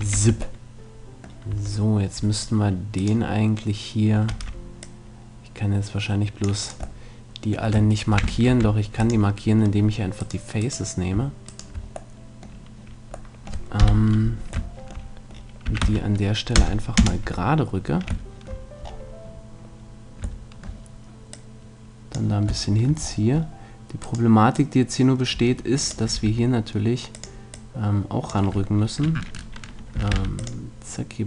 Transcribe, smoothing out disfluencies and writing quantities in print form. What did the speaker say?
Zip. So, jetzt müssten wir den eigentlich hier... Ich kann jetzt wahrscheinlich bloß die alle nicht markieren, doch ich kann die markieren, indem ich einfach die Faces nehme. Und die an der Stelle einfach mal gerade rücke. Dann da ein bisschen hinziehe. Die Problematik, die jetzt hier nur besteht, ist, dass wir hier natürlich auch ranrücken müssen. Zack, hier